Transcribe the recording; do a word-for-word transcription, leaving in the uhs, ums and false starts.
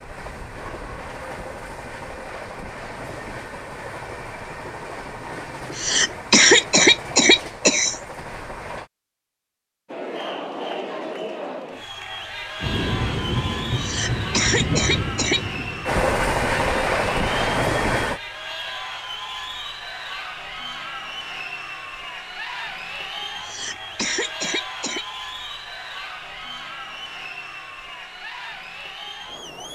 (no speech)